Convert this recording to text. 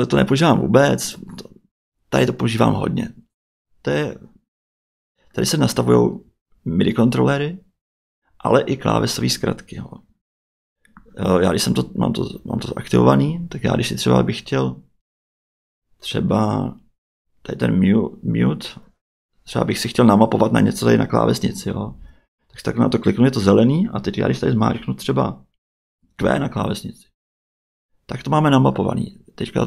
to nepoužívám vůbec, tady to používám hodně. Tady se nastavují MIDI kontrolery, ale i klávesové zkratky. Jo. Já když mám to aktivovaný, tak já když si třeba bych chtěl třeba tady ten mute, třeba bych si chtěl namapovat na něco tady na klávesnici, jo. Tak na to kliknu, je to zelený a teď já když tady zmáčknu třeba Q na klávesnici, tak to máme namapovaný. Teďka